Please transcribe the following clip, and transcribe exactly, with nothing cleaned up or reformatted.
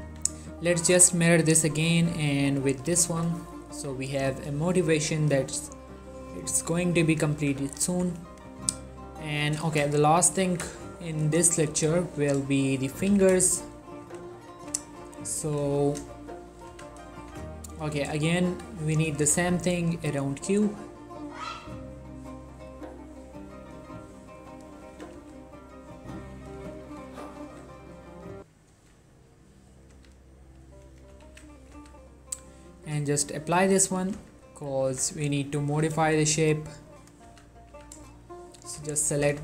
Let's just mirror this again, and with this one, so we have a motivation that's it's going to be completed soon. And okay, the last thing in this lecture will be the fingers. So okay, again we need the same thing around Q. And just apply this one because we need to modify the shape. So just select